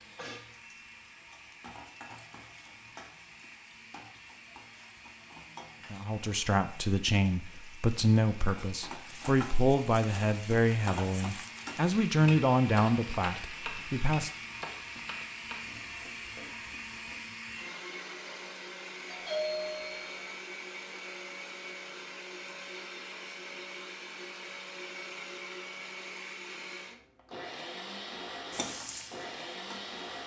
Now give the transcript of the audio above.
The halter strapped to the chain, but to no purpose, for he pulled by the head very heavily. As we journeyed on down the Platte, we passed